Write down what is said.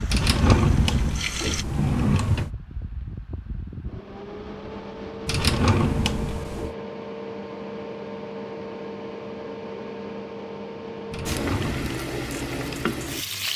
(no speech)